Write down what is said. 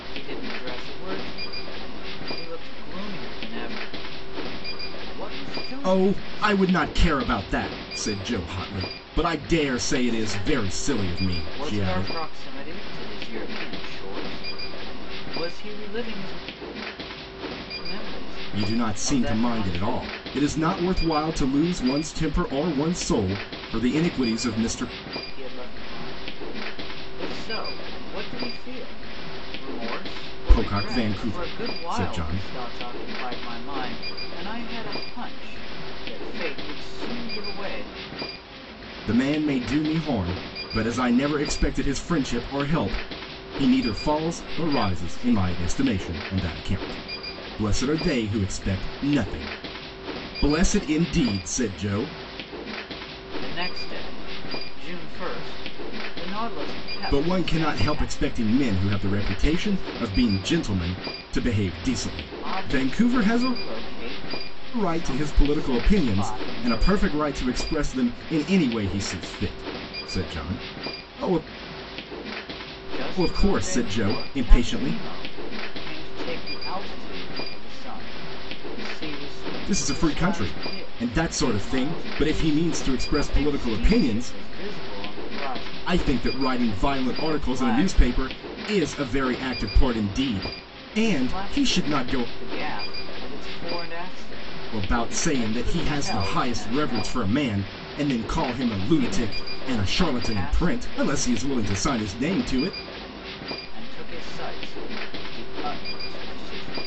He didn't address a word to her. He looked gloomier than ever. What was filling? Oh, I would not care about that, said Joe hotly. But I dare say it is very silly of me, she added. Was it our proximity to these European shores? Was he reliving his memories? You do not seem to mind it at all. It is not worthwhile to lose one's temper or one's soul for the iniquities of Mr. He had left behind. If so, what did he feel? Remorse? Pocock Vancouver, for a good while, said John. These thoughts occupied my mind, and I had a hunch that fate would soon give away. The man may do me harm, but as I never expected his friendship or help, he neither falls nor rises in my estimation on that account. Blessed are they who expect nothing. Blessed indeed, said Joe. The next day, June 1st, the Nautilus kept... But one cannot help expecting men who have the reputation of being gentlemen to behave decently. Vancouver has a right to his political opinions and a perfect right to express them in any way he sees fit, said John. Oh, of course, said Joe, impatiently. This is a free country, and that sort of thing, but if he means to express political opinions, I think that writing violent articles in a newspaper is a very active part indeed, and he should not go about saying that he has the highest reverence for a man, and then call him a lunatic and a charlatan in print, unless he is willing to sign his name to it.